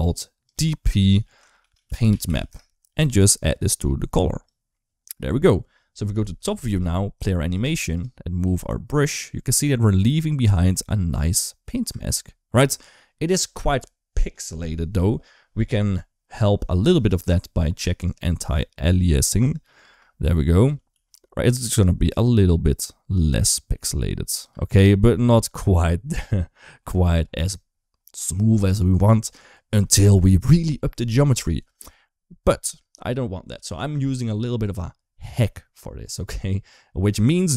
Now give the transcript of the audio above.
Alt-DP paint map and just add this to the color. There we go. So if we go to top view now, player animation, and move our brush, you can see that we're leaving behind a nice paint mask, right? It is quite pixelated though. We can help a little bit of that by checking anti-aliasing. There we go. Right, it's just gonna be a little bit less pixelated, okay, but not quite as smooth as we want until we really up the geometry. But I don't want that, so I'm using a little bit of a hack for this, okay, which means